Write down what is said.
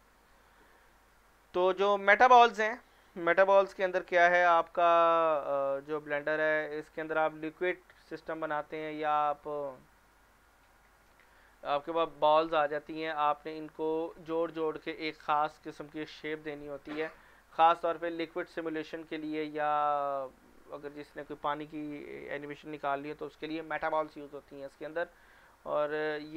तो जो मेटाबॉल्स हैं, मेटाबॉल्स के अंदर क्या है आपका जो ब्लेंडर है इसके अंदर आप लिक्विड सिस्टम बनाते हैं या आपके पास बॉल्स आ जाती हैं, आपने इनको जोड़ जोड़ के एक ख़ास किस्म की शेप देनी होती है, ख़ास तौर पे लिक्विड सिमुलेशन के लिए, या अगर जिसने कोई पानी की एनिमेशन निकालनी है तो उसके लिए मेटाबॉल्स यूज़ होती हैं इसके अंदर। और